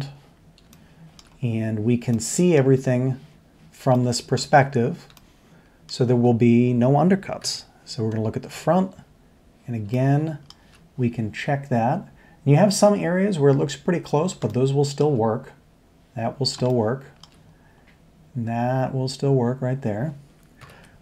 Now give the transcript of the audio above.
And we can see everything from this perspective, so there will be no undercuts. So we're going to look at the front, and again, we can check that. You have some areas where it looks pretty close, but those will still work. That will still work. And that will still work right there.